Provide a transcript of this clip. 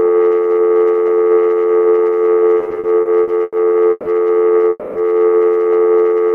(no speech)